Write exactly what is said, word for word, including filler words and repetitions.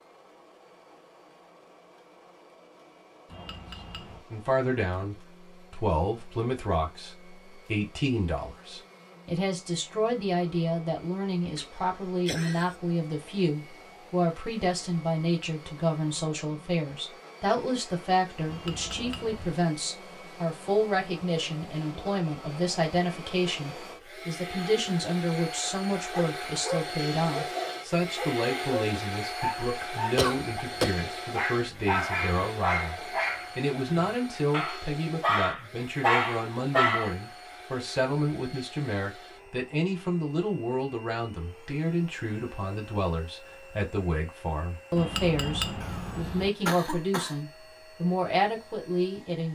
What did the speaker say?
And farther down, twelve Plymouth Rocks, eighteen dollars. It has destroyed the idea that learning is properly a monopoly of the few, who are predestined by nature to govern social affairs. Doubtless the factor which chiefly prevents our full recognition and employment of this identification is the conditions under which so much work is still carried on. Such delightful laziness could brook no interference for the first days of their arrival, and it was not until Peggy McNutt ventured over on Monday morning for a settlement with Mister Merrick that any from the little world around them dared intrude upon the dwellers at the Wegg farm. Affairs, with making or producing, the more adequately it